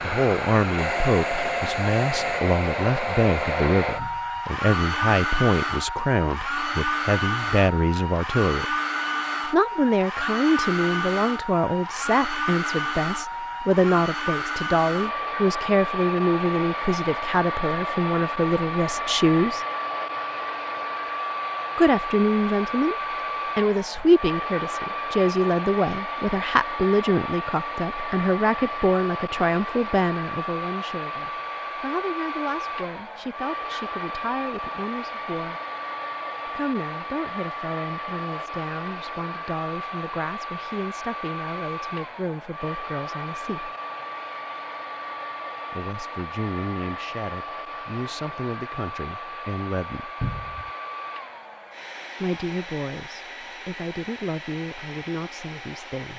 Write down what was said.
The whole army of Pope was massed along the left bank of the river, and every high point was crowned with heavy batteries of artillery. "Not when they are kind to me and belong to our old set," answered Bess, with a nod of thanks to Dolly, who was carefully removing an inquisitive caterpillar from one of her little wrist shoes. "Good afternoon, gentlemen." And with a sweeping courtesy, Josie led the way, with her hat belligerently cocked up and her racket borne like a triumphal banner over one shoulder. For having heard the last word, she felt that she could retire with the honors of war. "Come now, don't hit a fellow when he is down," responded Dolly from the grass where he and Stuffy now lay to make room for both girls on the seat. A West Virginian named Shattuck knew something of the country and led them. "My dear boys, if I didn't love you, I would not say these things.